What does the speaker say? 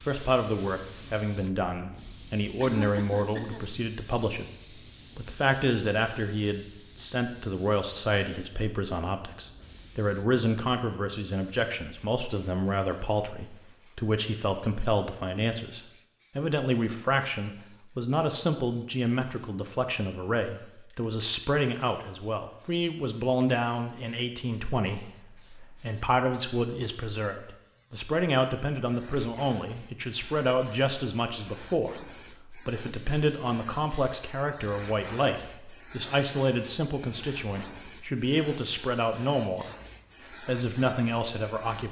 First part of the work having been done, any ordinary mortal would have proceeded to publish it. But the fact is that after he had sent to the Royal Society his papers on optics, there had arisen controversies and objections, most of them rather paltry, to which he felt compelled to find answers. Evidently refraction was not a simple geometrical deflection of a ray. There was a spreading out as well. The tree was blown down in 1820, and part of its wood is preserved. The spreading out depended on the prism only. It should spread out just as much as before. But if it depended on the complex character of white light, this isolated simple constituent should be able to spread out no more, as if nothing else had ever occupied